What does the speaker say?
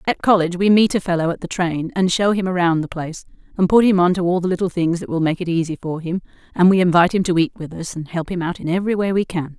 At college, we meet a fellow at the train and show him around the place and put him onto all the little things that will make it easy for him, and we invite him to eat with us and help him out in every way we can.